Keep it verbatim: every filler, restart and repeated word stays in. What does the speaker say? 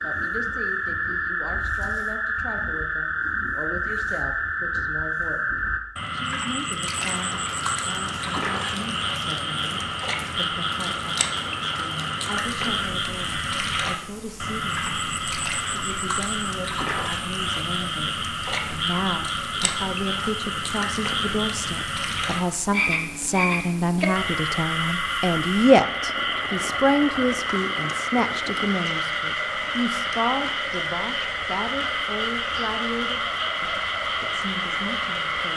Help me to see, Dickie, you aren't strong enough to trifle with them, or with yourself, which is more important. She was maybe the child of the but the heart of it. I wish I were a boy. I'd go to see them. It would be done in the way to five news and anything. And now, I'd hardly a creature that crosses the doorstep, but has something sad and unhappy to tell him. And yet, he sprang to his feet and snatched at the manuscript. You scarred, debauched, battered, old, gladiated. It seemed as much as